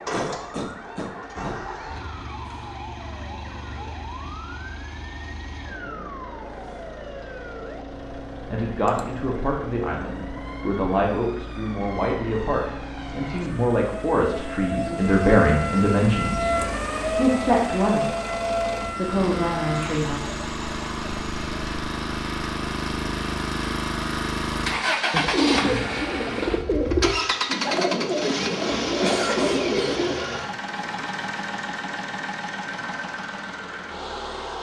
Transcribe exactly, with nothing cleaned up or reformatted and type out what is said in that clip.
And he got into a part of the island where the live oaks grew more widely apart and seemed more like forest trees in their bearing and dimensions. He had slept well, the cold down in the treehouse.